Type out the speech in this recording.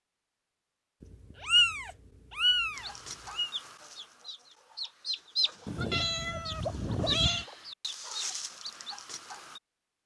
(no speech)